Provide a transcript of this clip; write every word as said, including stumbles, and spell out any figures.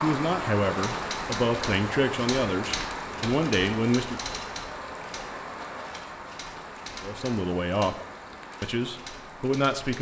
He was not, however, above playing tricks on the others, and one day when Mister was some little way off, but would not speak